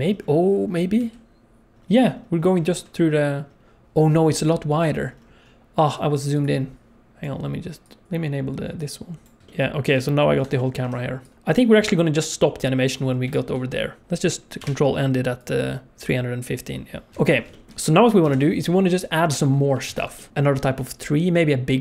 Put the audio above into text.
Maybe, oh, maybe? Yeah, we're going just through the... Oh no, it's a lot wider. Oh, I was zoomed in. Hang on, let me enable this one. Yeah, okay, so now I got the whole camera here. I think we're actually going to just stop the animation when we got over there. Let's just control end it at 315, yeah. Okay, so now what we want to do is we want to just add some more stuff. Another type of tree, maybe a big